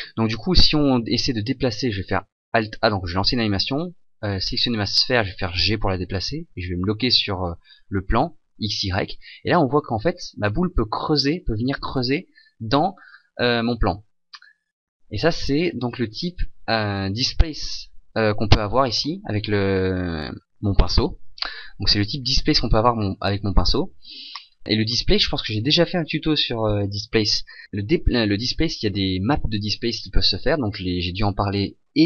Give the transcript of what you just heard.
Donc du coup, si on essaie de déplacer, je vais faire Alt A, donc je vais lancer une animation, sélectionner ma sphère, je vais faire G pour la déplacer, et je vais me bloquer sur le plan, X, Y, et là on voit qu'en fait, ma boule peut venir creuser dans mon plan. Et ça c'est donc le type displace qu'on peut avoir ici avec mon pinceau. Donc c'est le type displace qu'on peut avoir avec mon pinceau. Et le displace, je pense que j'ai déjà fait un tuto sur displace. Le displace, il y a des maps de displace qui peuvent se faire, donc j'ai dû en parler